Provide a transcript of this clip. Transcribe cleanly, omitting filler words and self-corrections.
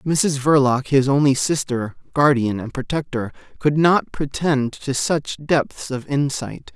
Mrs. Verloc, his only sister, guardian, and protector, could not pretend to such depths of insight.